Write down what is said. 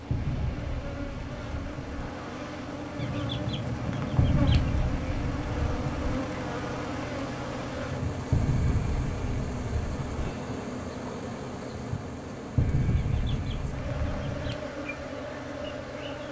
(no speech)